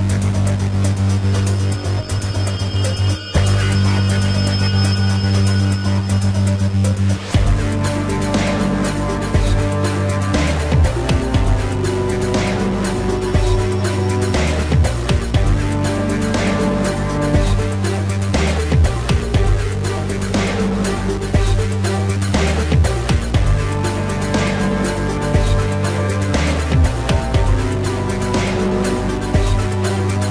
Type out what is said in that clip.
(no speech)